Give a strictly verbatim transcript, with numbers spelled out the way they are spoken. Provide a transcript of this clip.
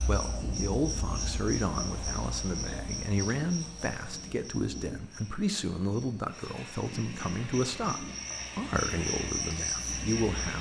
Well, the old fox hurried on with Alice in the bag, and he ran fast to get to his den, and pretty soon the little duck girl felt him coming to a stop. Are any older than that, you will have